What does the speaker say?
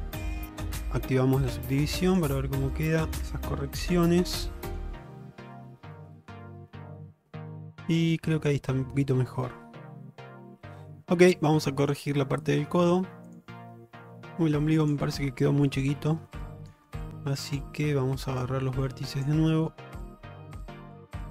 Activamos la subdivisión para ver cómo quedan esas correcciones. Y creo que ahí está un poquito mejor. Ok, vamos a corregir la parte del codo. El ombligo me parece que quedó muy chiquito. Así que vamos a agarrar los vértices de nuevo.